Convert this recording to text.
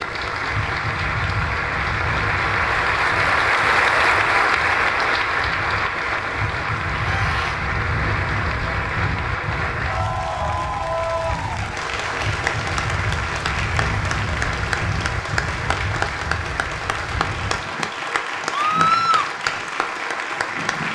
(no speech)